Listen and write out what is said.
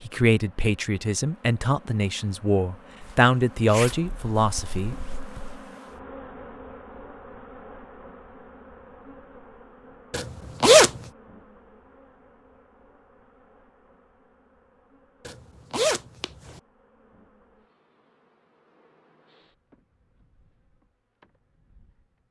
He created patriotism and taught the nation's war, founded theology, philosophy,